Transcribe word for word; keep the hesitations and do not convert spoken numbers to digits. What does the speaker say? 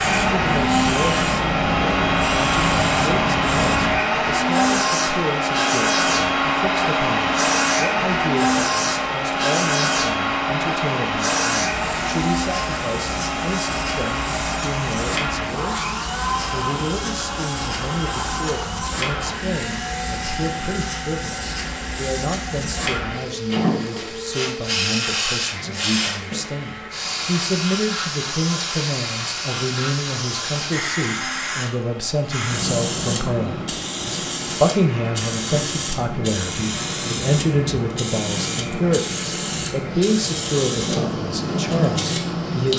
Stimulus works simply by giving a great stimulus. The smallest experience is good. Fix the point. What ideal fitness must all mankind entertain about, and should we sacrifice intrinsic strength to mere considerations? The religious schemes of many of the Puritans, when explained, appear pretty frivolous. They are not thence to imagine that they were pursued by minded persons of weak understanding. He submitted to the king's commands of remaining in his country seat and of absenting himself from Parliament. Buckingham had affected popularity and entered into the cabals of the Puritans, but being secure of the confidence of Charles, he had